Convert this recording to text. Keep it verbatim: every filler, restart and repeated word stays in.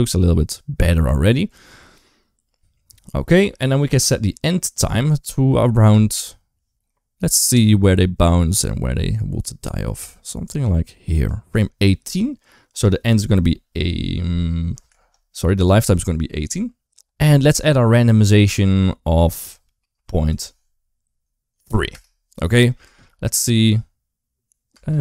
Looks a little bit better already. Okay, and then we can set the end time to around, let's see where they bounce and where they would die off. Something like here, frame eighteen. So the end is going to be a, um, sorry, the lifetime is going to be eighteen. And let's add a randomization of zero point three. Okay, let's see.